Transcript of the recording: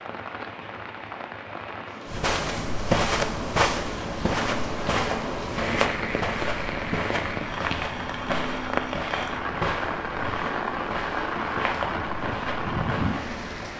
(no speech)